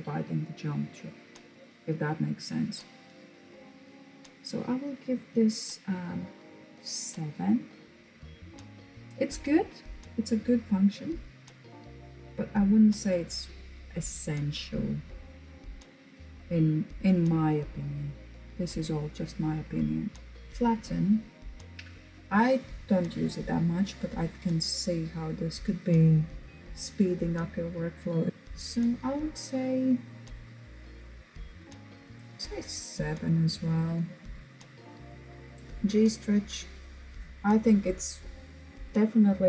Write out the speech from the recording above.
dividing the geometry, if that makes sense. So I will give this 7. It's good, it's a good function, but I wouldn't say it's essential in my opinion. This is all just my opinion. Flatten, I don't use it that much, but I can see how this could be speeding up your workflow. So I would say 7 as well. G-stretch, I think it's definitely